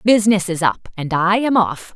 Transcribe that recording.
Business is up, and I am off.